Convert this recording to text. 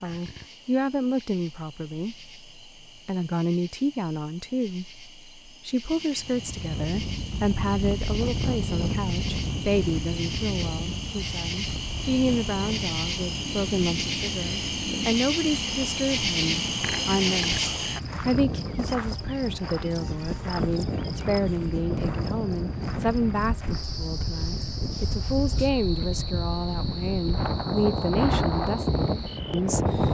Why, you haven't looked at me properly. And I've got a new tea gown on, too." She pulled her skirts together and patted a little place on the couch. "Baby doesn't feel well," he said, feeding the brown dog with broken lumps of sugar, "and nobody's to disturb him. I'm nurse. I think he says his prayers to the dear Lord for having spared him being taken home in 7 baskets full tonight. It's a fool's game to risk your all that way and leave the nation desolate."